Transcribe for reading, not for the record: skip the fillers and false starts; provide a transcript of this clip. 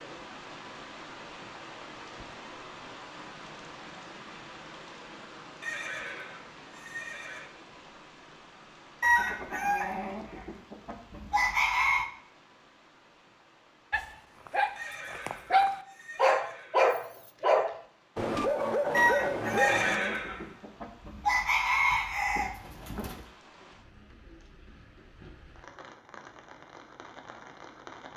(no speech)